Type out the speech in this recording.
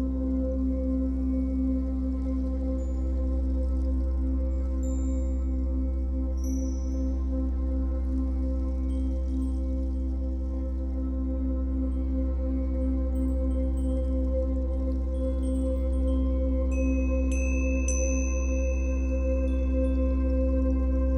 (no speech)